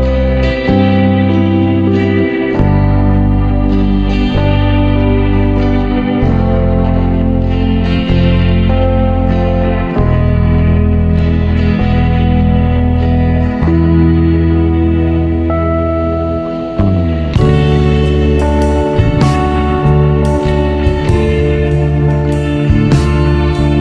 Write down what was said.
(no speech)